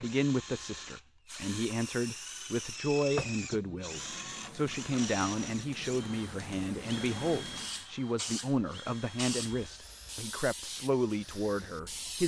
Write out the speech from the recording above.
Begin with the sister." And he answered, "With joy and good will." So she came down, and he showed me her hand, and behold, she was the owner of the hand and wrist. He crept slowly toward her, his